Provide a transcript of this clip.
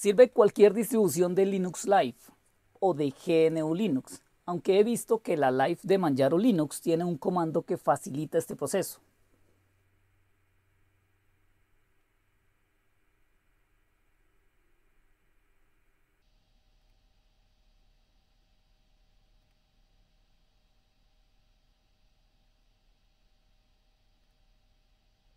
Sirve cualquier distribución de Linux Live o de GNU Linux, aunque he visto que la Live de Manjaro Linux tiene un comando que facilita este proceso.